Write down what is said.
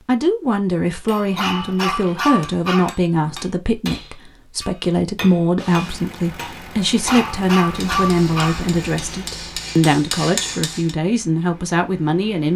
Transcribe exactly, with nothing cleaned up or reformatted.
I do wonder if Florrie Hamilton will feel hurt over not being asked to the picnic, speculated Maud absently, as she slipped her note into an envelope and addressed it. I'm down to college for a few days and help us out with money and